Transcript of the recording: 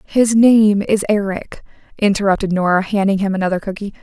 His name is Eric, interrupted Nora, handing him another cookie.